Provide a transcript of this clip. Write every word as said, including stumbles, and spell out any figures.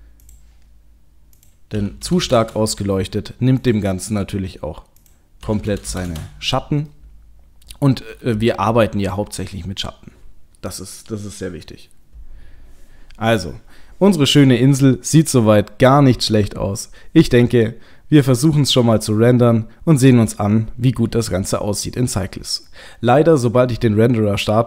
Denn zu stark ausgeleuchtet nimmt dem Ganzen natürlich auch komplett seine Schatten. Und äh, wir arbeiten ja hauptsächlich mit Schatten. Das ist, das ist sehr wichtig. Also, unsere schöne Insel sieht soweit gar nicht schlecht aus. Ich denke, wir versuchen es schon mal zu rendern und sehen uns an, wie gut das Ganze aussieht in Cyclist. Leider, sobald ich den Renderer starte,